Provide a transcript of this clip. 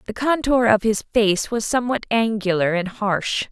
The contour of his face was somewhat angular and harsh.